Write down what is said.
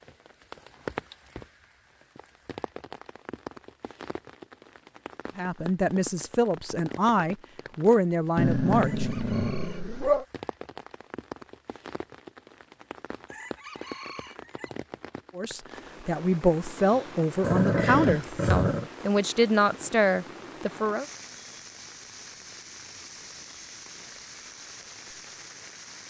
Happened that Mrs. Phillips and I were in their line of march. That we both fell over on the counter, and which did not stir. The